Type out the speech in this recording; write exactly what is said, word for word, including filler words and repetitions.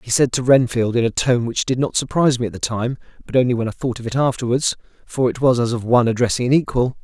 He said to Renfield in a tone which did not surprise me at the time, but only when I thought of it afterwards, for it was as of one addressing an equal,